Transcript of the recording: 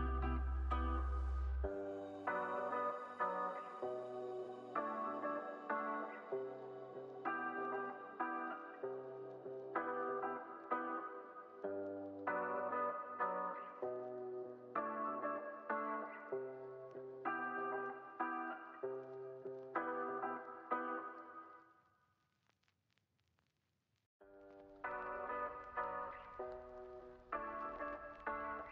(no speech)